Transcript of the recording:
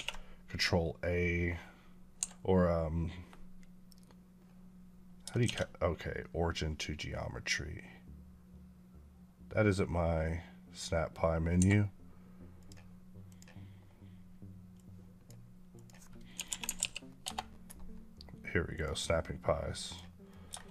Control A, or how do you okay, origin to geometry. That isn't my SnapPy menu. Here we go, snapping pies.